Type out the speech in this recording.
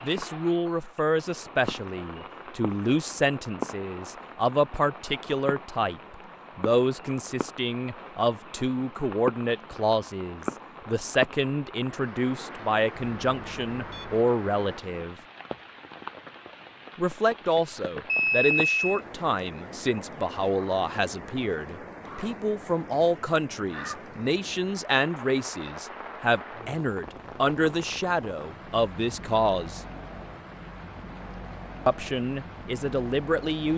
This rule refers especially to loose sentences of a particular type, those consisting of two coordinate clauses, the second introduced by a conjunction or relative. Reflect also that in the short time since Baha'u'llah has appeared, people from all countries, nations, and races have entered under the shadow of this cause. Corruption is a deliberately used